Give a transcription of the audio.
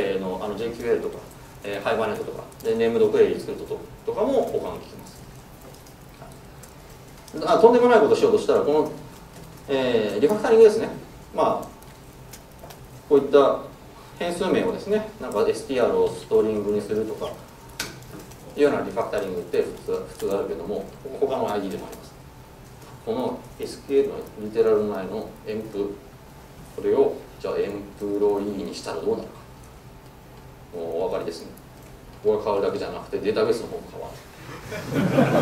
の JQL とか、ハイバーネットとかでネームドクエリ作るとかも他の聞きます。とんでもないことをしようとしたらこの、リファクタリングですね。まあこういった変数名をですね、なんか str をストリングにするとかいうようなリファクタリングって普通あるけども、他の ID でもあります。この SQL のリテラル前のエンプ、これをじゃあエンプロイーにしたらどうなるか、もうお分かりですね。これ変わるだけじゃなくてデータベースの方も変わる。